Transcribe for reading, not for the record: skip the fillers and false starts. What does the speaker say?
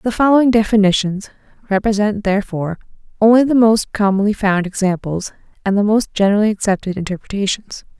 The following definitions represent, therefore, only the most commonly found examples and the most generally accepted interpretations.